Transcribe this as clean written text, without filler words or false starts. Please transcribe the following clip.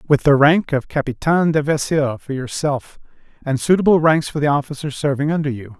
With the rank of Capitaine de Vaisseau for yourself, and suitable ranks for the officers serving under you.